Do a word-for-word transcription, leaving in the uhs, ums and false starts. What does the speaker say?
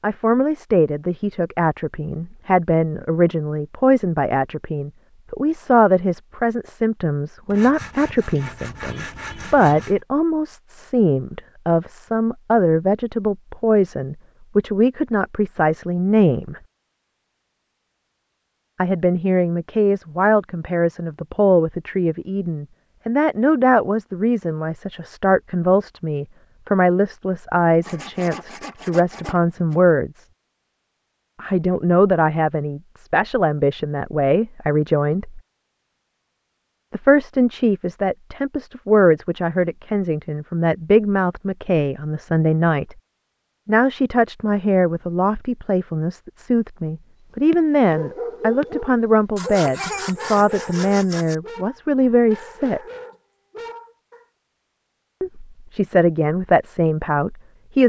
I formerly stated that he took atropine, had been originally poisoned by atropine, but we saw that his present symptoms were not atropine symptoms, but it almost seemed of some other vegetable poison which we could not precisely name. I had been hearing Mackay's wild comparison of the pole with the tree of Eden, and that no doubt was the reason why such a start convulsed me, for my listless eyes had chanced to rest upon some words. "I don't know that I have any special ambition that way," I rejoined. "The first and chief is that tempest of words which I heard at Kensington from that big-mouthed Mackay on the Sunday night." Now she touched my hair with a lofty playfulness that soothed me, but even then I looked upon the rumpled bed and saw that the man there was really very sick. "She said again with that same pout, "He is